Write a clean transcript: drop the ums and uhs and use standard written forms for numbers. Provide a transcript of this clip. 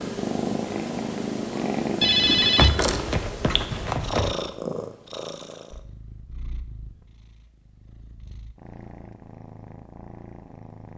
(no speech)